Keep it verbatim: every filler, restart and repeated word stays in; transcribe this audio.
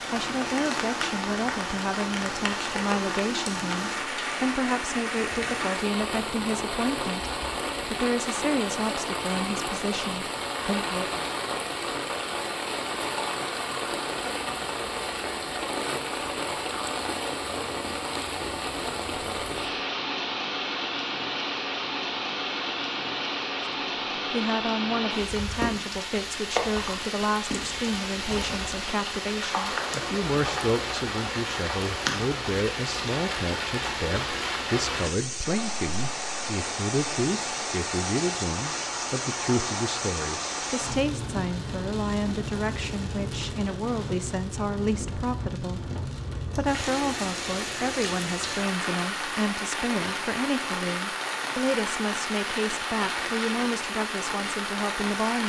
I should have no objection whatever to having him attached to my legation here, and perhaps no great difficulty in effecting his appointment, but there is a serious obstacle in his position." He had on one of his intangible fits which drove him to the last extreme of impatience and captivation. A few more strokes of Winter's shuttle would bear a small patch of damp, discolored planking, if needed proof, if we needed one, of the truth of the story. His tastes, I infer, lie in the direction which, in a worldly sense, are least profitable. But after all, Harcourt, everyone has brains enough, and to spare, for any career. The latest must make haste back, for you know Mister Douglas wants him to help in the barn